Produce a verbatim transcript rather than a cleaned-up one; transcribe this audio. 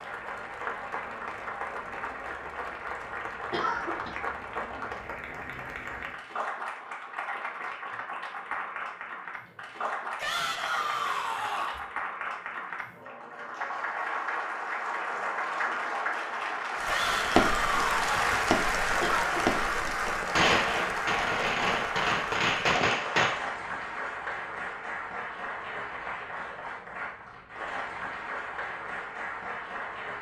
(no speech)